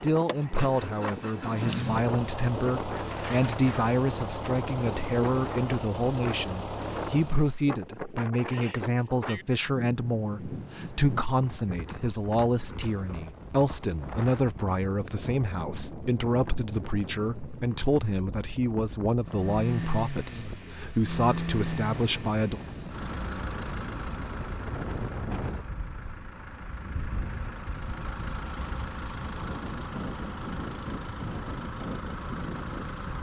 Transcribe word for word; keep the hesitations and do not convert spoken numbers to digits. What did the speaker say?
Still impelled, however, by his violent temper, and desirous of striking a terror into the whole nation, he proceeded, by making examples of Fisher and More, to consummate his lawless tyranny. Elston, another friar of the same house, interrupted the preacher, and told him that he was one of the lying prophets, who sought to establish by a